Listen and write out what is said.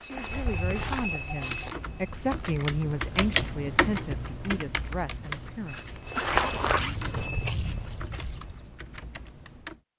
She was really very fond of him, excepting when he was anxiously attentive to Edith's dress and appearance.